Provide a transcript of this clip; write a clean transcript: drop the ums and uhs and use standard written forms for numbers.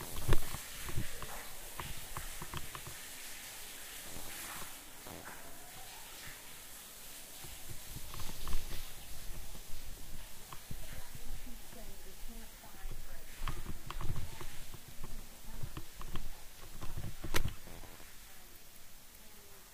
(no speech)